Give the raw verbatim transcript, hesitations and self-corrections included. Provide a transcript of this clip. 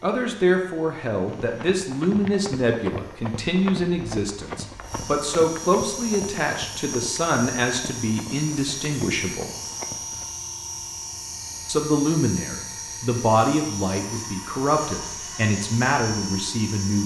Others therefore held that this luminous nebula continues in existence, but so closely attached to the Sun as to be indistinguishable. So the luminary, the body of light, would be corrupted, and its matter would receive a new